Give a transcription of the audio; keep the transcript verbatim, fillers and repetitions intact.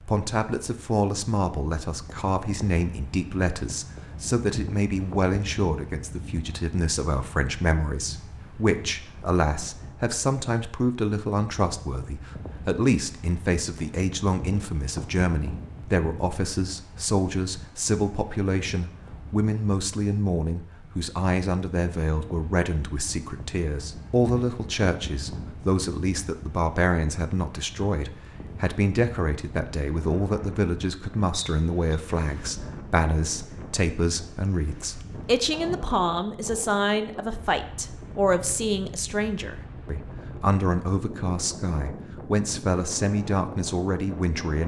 Upon tablets of flawless marble let us carve his name in deep letters, so that it may be well insured against the fugitiveness of our French memories, which, alas, have sometimes proved a little untrustworthy, at least in face of the age-long infamies of Germany. There were officers, soldiers, civil population, women mostly in mourning, whose eyes under their veils were reddened with secret tears. All the little churches, those at least that the barbarians had not destroyed, had been decorated that day with all that the villagers could muster in the way of flags, banners, tapers, and wreaths. Itching in the palm is a sign of a fight, or of seeing a stranger. Under an overcast sky, whence fell a semi-darkness already wintry and